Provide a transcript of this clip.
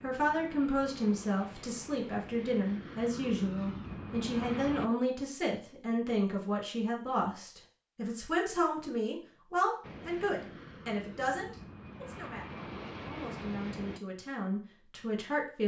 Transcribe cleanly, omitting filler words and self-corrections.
Her father composed himself to sleep after dinner, as usual, and she had then only to sit and think of what she had lost. If it swims home to me, well and good, and if it doesn't, it's no matter. Almost amounting to a town, to which Hartfield